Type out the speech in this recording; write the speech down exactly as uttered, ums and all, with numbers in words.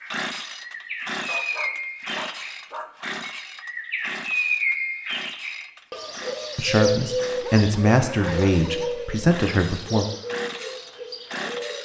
Sharpness and its mastered rage presented her before